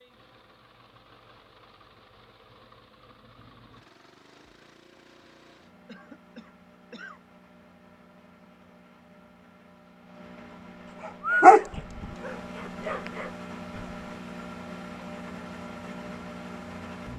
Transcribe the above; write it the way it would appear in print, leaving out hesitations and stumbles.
(no speech)